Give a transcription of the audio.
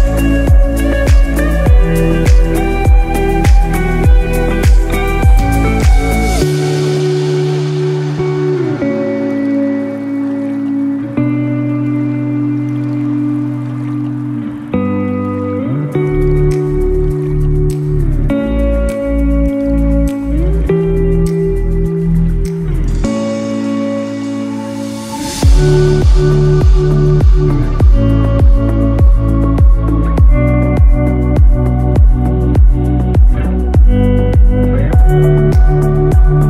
(no speech)